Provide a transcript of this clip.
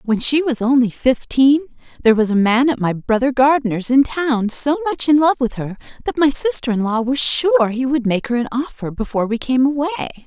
When she was only 15, there was a man at my brother Gardner's in town so much in love with her that my sister-in-law was sure he would make her an offer before we came away.